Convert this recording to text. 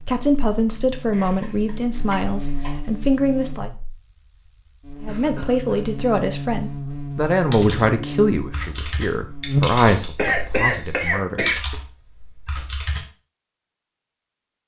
Captain Puffin stood for a moment wreathed in smiles, and fingering the slice he had meant playfully to throw at his friend. That animal would try to kill you if she were here. Her eyes looked like positive murder.